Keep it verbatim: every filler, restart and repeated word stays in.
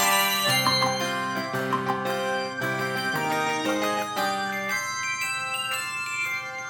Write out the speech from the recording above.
(no speech)